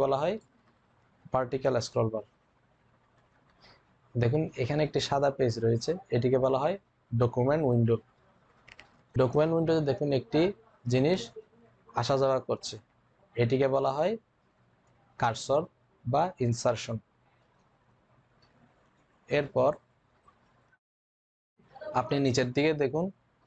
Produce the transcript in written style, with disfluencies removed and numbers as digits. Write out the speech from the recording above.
বলা হয় vertical scroll bar. দেখুন এখানে একটি সাদা পেজ রয়েছে, এটিকে বলা হয় ডকুমেন্ট উইন্ডো। ডকুমেন্ট উইন্ডোতে দেখুন একটি জিনিস আসা যাওয়া করছে, এটিকে বলা হয় কার্সর বা ইনসারশন। এরপর আপনি নিচের দিকে দেখুন